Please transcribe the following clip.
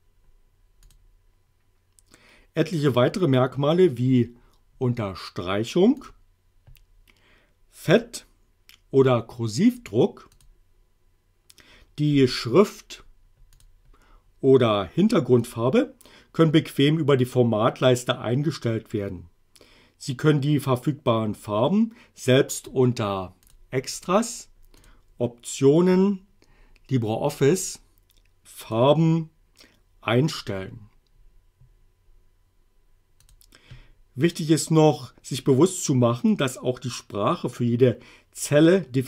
Etliche weitere Merkmale wie Unterstreichung, Fett- oder Kursivdruck, die Schrift oder Hintergrundfarbe können bequem über die Formatleiste eingestellt werden. Sie können die verfügbaren Farben selbst unter Extras, Optionen, LibreOffice, Farben einstellen. Wichtig ist noch, sich bewusst zu machen, dass auch die Sprache für jede Zelle differenziert